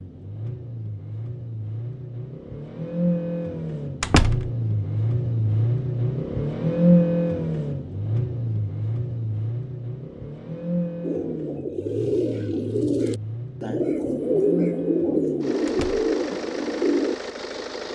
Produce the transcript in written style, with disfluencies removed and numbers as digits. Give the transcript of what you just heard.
(no speech)